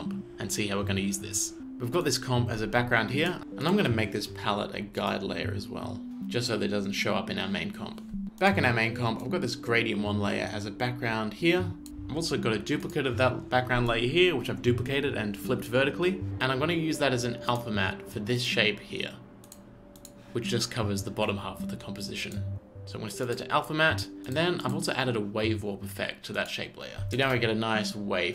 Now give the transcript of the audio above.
and see how we're going to use this. We've got this comp as a background here, and I'm going to make this palette a guide layer as well, just so that it doesn't show up in our main comp. Back in our main comp, I've got this gradient 1 layer as a background here. I've also got a duplicate of that background layer here, which I've duplicated and flipped vertically, and I'm going to use that as an alpha matte for this shape here, which just covers the bottom half of the composition. So I'm going to set that to alpha matte, and then I've also added a wave warp effect to that shape layer. So now we get a nice wave